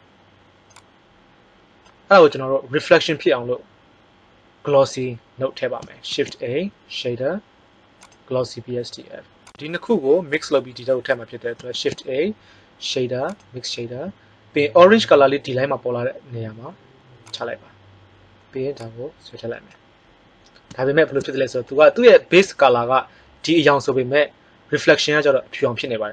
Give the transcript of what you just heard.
အဲ့ဒါကိုကျွန်တော်တို့ reflection ဖြစ်အောင်လို့ glossy note ထည့်ပါမယ် shift A shader glossy BSDF ဒီနှစ်ခုကို mix လုပ်ပြီးဒီတော့ထည့်မှာဖြစ်တဲ့အတွက် shift A shader mix shader ပြီး orange color လေးဒီlineမှာပေါ်လာတဲ့နေရာမှာချလိုက်ပါပြီးရင်ဒါကိုဆွဲထည့်လိုက်မယ်ဒါပေမဲ့ဘယ်လိုဖြစ်လဲဆိုတော့သူကသူ့ရဲ့ base color ကဒီအရောင်ဆိုပေမဲ့ reflection ကကျတော့အဖြူအောင်ဖြစ်နေပါတယ်